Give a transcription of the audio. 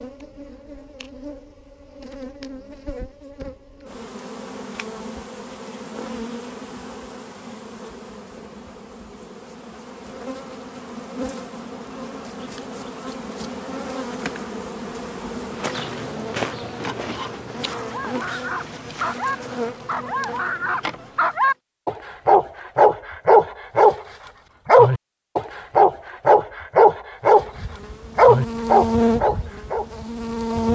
(no speech)